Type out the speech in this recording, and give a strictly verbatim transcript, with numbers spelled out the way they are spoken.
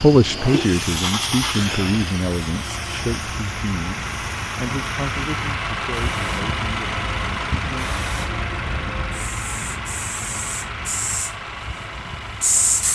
Polish patriotism, steeped in Parisian elegance, shaped his genius, and his compositions portrayed emotions.